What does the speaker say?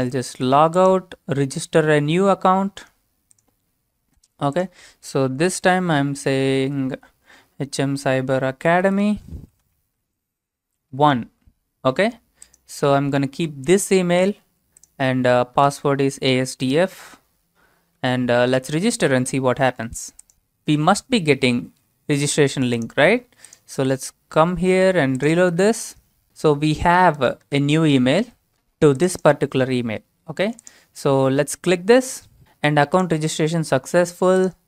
I'll just log out, register a new account. Okay, so this time I'm saying HM Cyber Academy 1. Okay, so I'm gonna keep this email and password is ASDF, and let's register and see what happens. We must be getting registration link, right? So let's come here and reload this. So we have a new email to this particular email. Okay, so let's click this and account registration successful.